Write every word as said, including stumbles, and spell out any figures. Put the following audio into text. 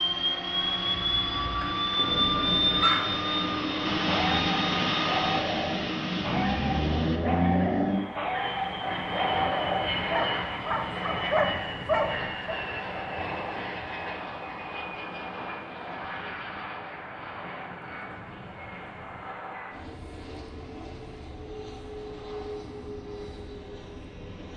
(no speech)